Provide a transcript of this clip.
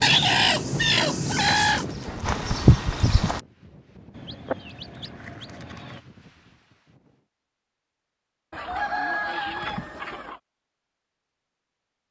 (no speech)